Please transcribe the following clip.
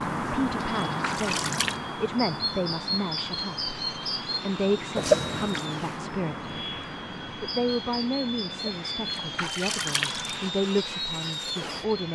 Peter Pan told them it meant they must now shut up, and they accepted humbly in that spirit. But they were by no means so respectful to the other boys, whom they looked upon as just ordinary